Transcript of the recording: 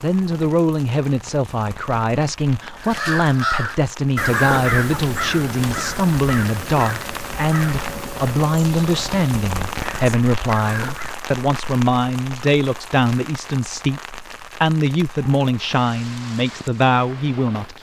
Then to the rolling heaven itself I cried, asking what lamp had destiny to guide her little children stumbling in the dark, and, a blind understanding, heaven replied, that once were mine, day looks down the eastern steep, and the youth at morning shine makes the vow he will not keep.